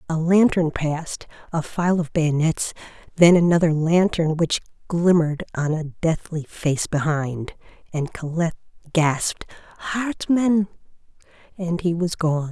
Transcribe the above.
A lantern passed, a file of bayonets, then another lantern which glimmered on a deathly face behind, and Colette gasped, "Hartmann!" and he was gone.